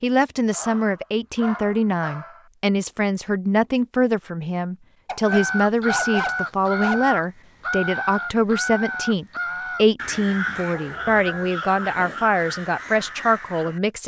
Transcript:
He left in the summer of 1839, and his friends heard nothing further from him till his mother received the following letter, dated October 17, 1840. Starting, we have gone to our fires and got fresh charcoal and mixed